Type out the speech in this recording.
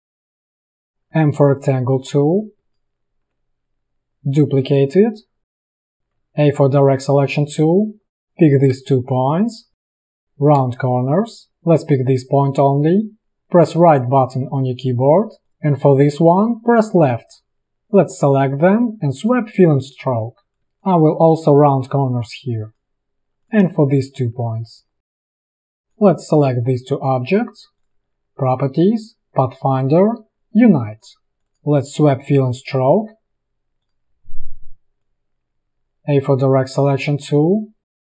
M for rectangle tool, duplicate it, A for direct selection tool, pick these 2 points, round corners, let's pick this point only, press right button on your keyboard, and for this one, press left. Let's select them and swap fill and stroke. I will also round corners here. And for these 2 points. Let's select these 2 objects, Properties, Pathfinder, Unite. Let's swap fill and stroke. A for direct selection tool,